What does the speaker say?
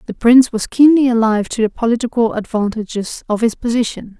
The prince was keenly alive to the political advantages of his position.